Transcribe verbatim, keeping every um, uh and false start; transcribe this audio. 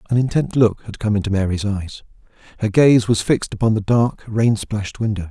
An intent look had come into Mary's eyes. Her gaze was fixed upon the dark, rain-splashed window.